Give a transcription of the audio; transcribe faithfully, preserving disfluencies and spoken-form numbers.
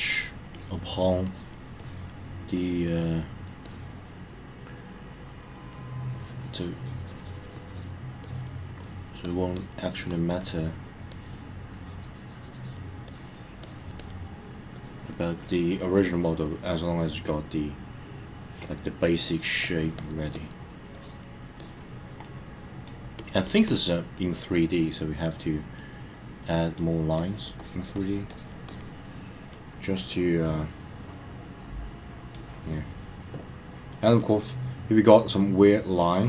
ophaal die uh, to so it won't actually matter about the original model as long as you got the like the basic shape ready. I think this is uh, in three D, so we have to add more lines in three D just to uh, yeah. And of course, if we got some weird line